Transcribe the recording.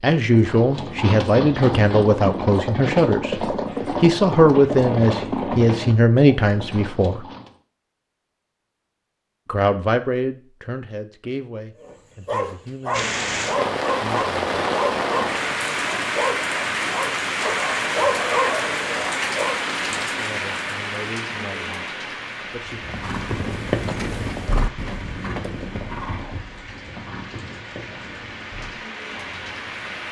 As usual, she had lighted her candle without closing her shutters. He saw her within as he had seen her many times before. The crowd vibrated, turned heads, gave way, and there was a human... But she...